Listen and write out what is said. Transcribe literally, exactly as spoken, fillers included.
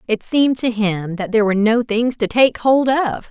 It seemed to him that there were no things to take hold of.